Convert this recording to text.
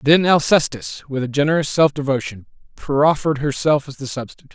Then Alcestis, with a generous self-devotion, proffered herself as the substitute.